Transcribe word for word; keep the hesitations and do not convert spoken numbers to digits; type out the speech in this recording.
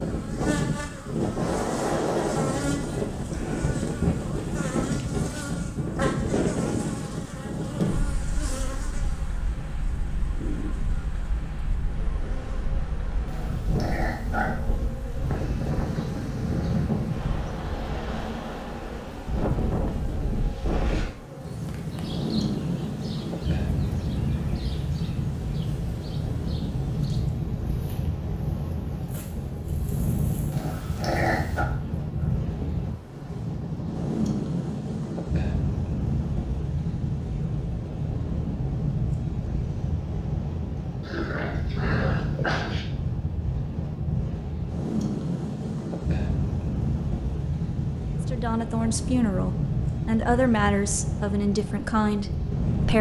Donna Thorne's funeral, and other matters of an indifferent kind.